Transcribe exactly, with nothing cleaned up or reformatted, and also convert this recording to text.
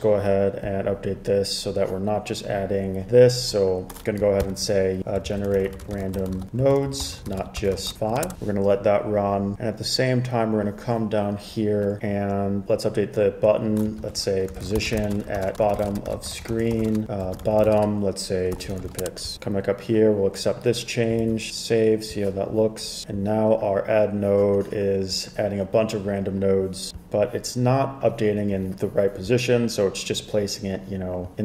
go ahead and update this so that we're not just adding this. So I'm going to go ahead and say uh, generate random nodes, not just five. We're going to let that run. And at the same time, we're going to come down here and let's update the button. Let's say position at bottom of screen, uh, bottom, let's say two hundred pixels. Come back up here. We'll accept this change, save, see how that looks. And now our add node is adding a bunch of random nodes, but it's not updating in the right position. So it's just placing it, you know, in